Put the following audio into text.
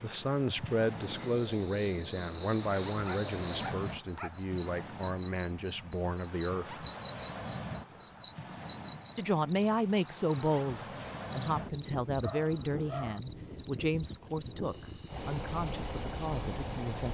The sun spread disclosing rays, and one by one regiments burst into view like armed men just born of the earth. John, may I make so bold? And Hopkins held out a very dirty hand, which James, of course, took, unconscious of the cause of his new affection.